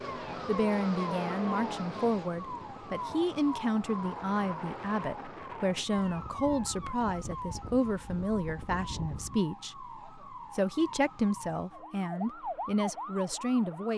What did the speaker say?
The Baron began marching forward, but he encountered the eye of the abbot, where shone a cold surprise at this over-familiar fashion of speech. So he checked himself and, in as restrained a voice